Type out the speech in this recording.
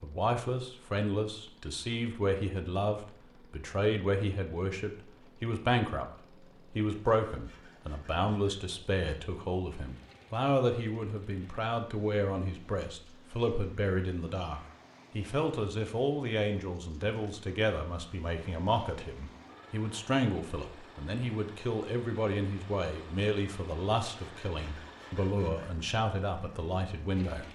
But wifeless, friendless, deceived where he had loved, betrayed where he had worshipped, he was bankrupt. He was broken, and a boundless despair took hold of him. Flower that he would have been proud to wear on his breast, Philip had buried in the dark. He felt as if all the angels and devils together must be making a mock at him. He would strangle Philip, and then he would kill everybody in his way, merely for the lust of killing, Balur, and shout it up at the lighted window.